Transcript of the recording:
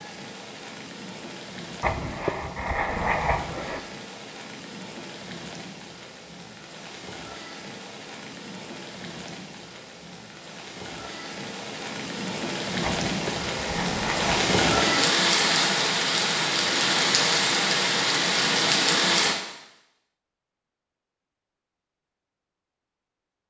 (no speech)